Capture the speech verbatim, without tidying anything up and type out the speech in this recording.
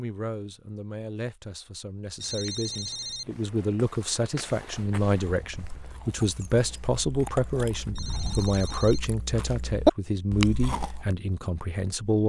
We rose and the mayor left us for some necessary business. It was with a look of satisfaction in my direction, which was the best possible preparation for my approaching tete-a-tete with his moody and incomprehensible